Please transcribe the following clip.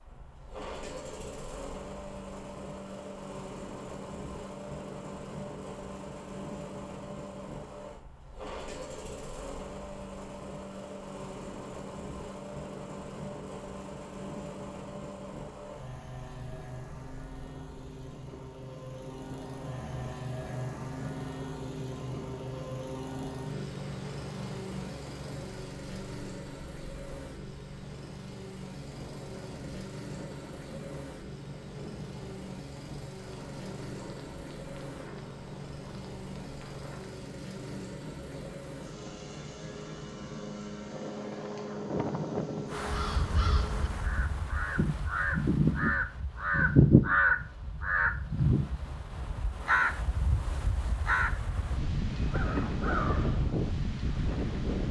(no speech)